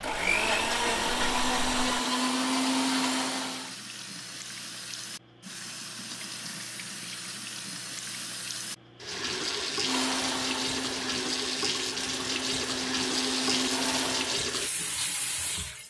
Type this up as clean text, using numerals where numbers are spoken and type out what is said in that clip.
(no speech)